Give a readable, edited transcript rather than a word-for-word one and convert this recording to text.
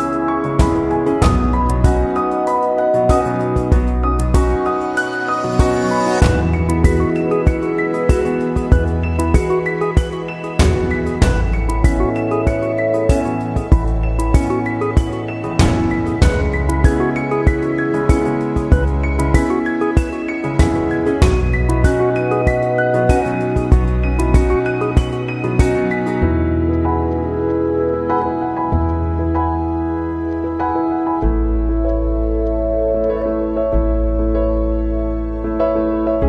(no speech)